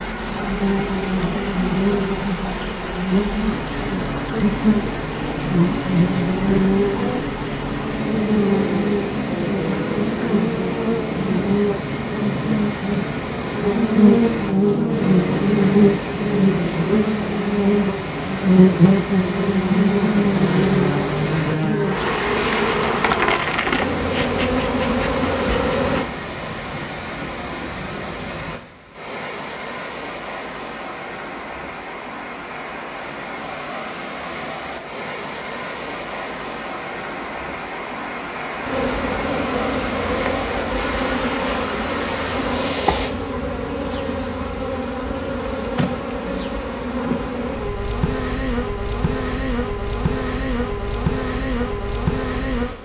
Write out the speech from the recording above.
(no speech)